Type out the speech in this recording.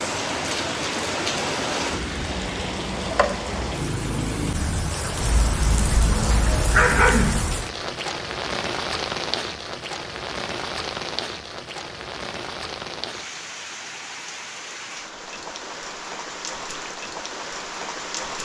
(no speech)